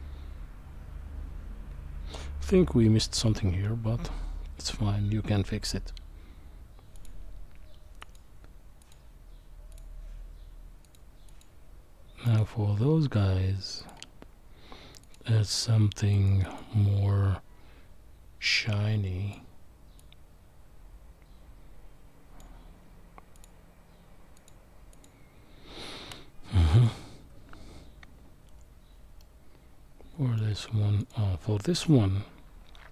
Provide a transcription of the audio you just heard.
I think we missed something here, but it's fine, you can fix it. Now for those guys, there's something more shiny. For this one,